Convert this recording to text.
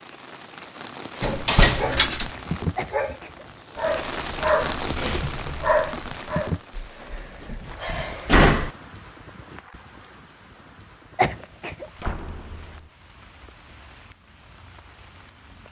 (no speech)